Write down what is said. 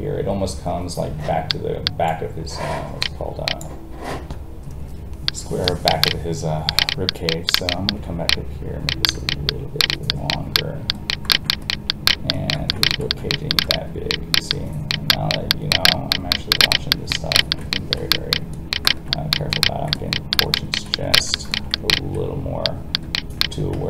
here. It almost comes like back to the back of his what's it called, square back of his rib cage. So I'm going to come back up here and make this a little bit longer, and his rib cage ain't that big. You see, and now that you know I'm actually watching this stuff, I'm being very, very careful about it. I'm getting the proportions just a little more to where